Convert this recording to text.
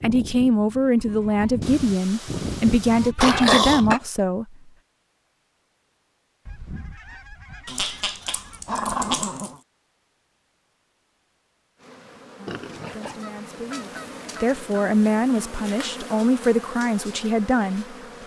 And he came over into the land of Gideon, and began to preach unto them also. Therefore a man was punished only for the crimes which he had done,